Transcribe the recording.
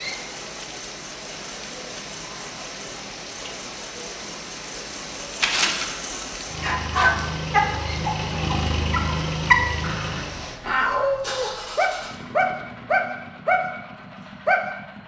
(no speech)